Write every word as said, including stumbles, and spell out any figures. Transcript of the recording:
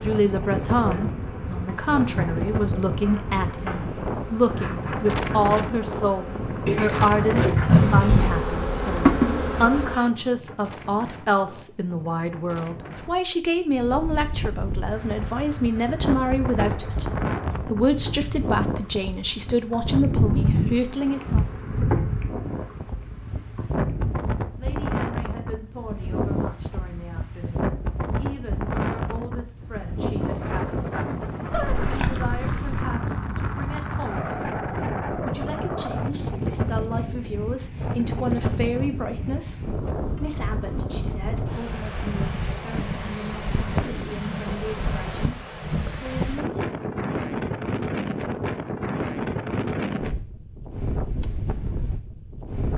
Julie Le Breton, on the contrary, was looking at him, looking with all her soul, her ardent, unhappy soul, unconscious of aught else in the wide world. Why, she gave me a long lecture about love and advised me never to marry without it. The words drifted back to Jane as she stood watching the pony hurtling itself. Lady Henry had been thorny overmuch during the afternoon. Even from her oldest friend she had cast about, and desired perhaps to bring it home to her. Would you like it changed, this dull life of yours, into one of fairy brightness? Miss Abbott, she said, holding out the newspaper and letting the non-tranquillity unbend the expression, there is music.